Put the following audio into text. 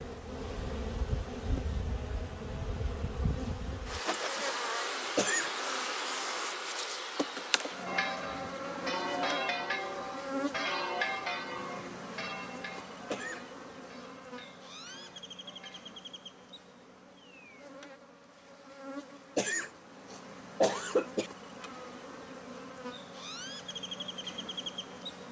(no speech)